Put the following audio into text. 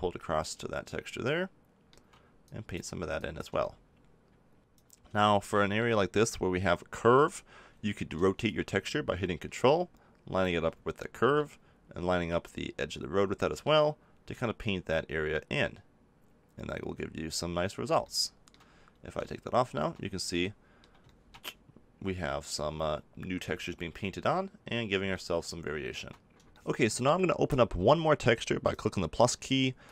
pulled across to that texture there, and paint some of that in as well. Now for an area like this where we have a curve, you could rotate your texture by hitting Control, lining it up with the curve, and lining up the edge of the road with that as well to kind of paint that area in. And that will give you some nice results. If I take that off now, you can see we have some new textures being painted on and giving ourselves some variation. Okay, so now I'm going to open up one more texture by clicking the plus key,